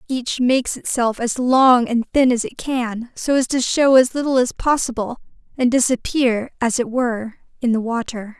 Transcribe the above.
Each makes itself as long and thin as it can, so as to show as little as possible, and disappear, as it were, in the water.